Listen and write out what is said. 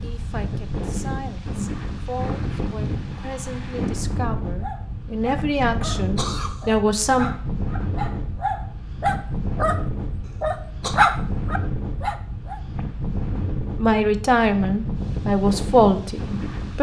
If I kept silence, faults were presently discovered. In every action, there was some... My retirement, I was faulty.